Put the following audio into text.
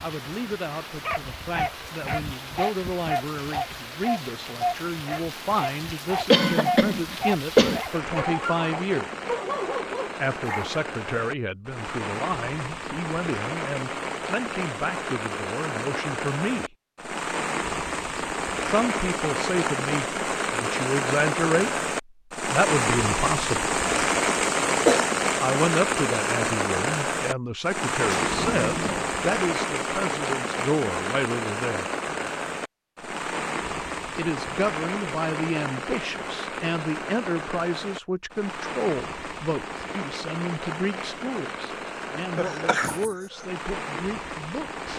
I would leave it out, but for the fact that when you go to the library to read this lecture, you will find this has been printed in it for 25 years. After the secretary had been through the line, he went in and then came back to the door and motioned for me. Some people say to me, "Don't you exaggerate?" That would be impossible. I went up to that anteroom, and the secretary said, "That is the president's door right over there." It is governed by the ambitious and the enterprises which control votes. You send them to Greek schools, and what was worse, they put Greek books